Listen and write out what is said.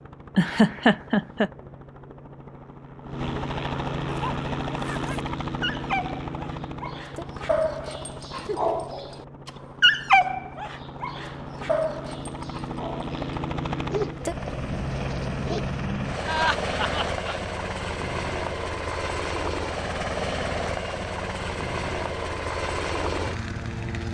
(no speech)